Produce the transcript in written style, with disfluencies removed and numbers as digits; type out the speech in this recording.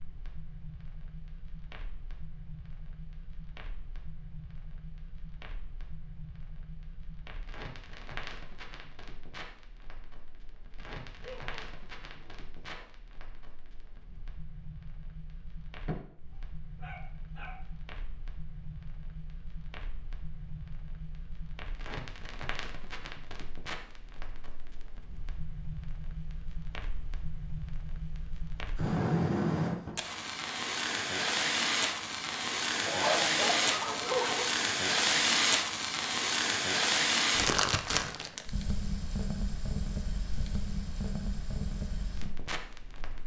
(no speech)